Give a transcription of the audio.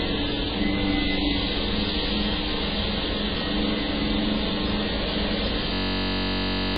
(no speech)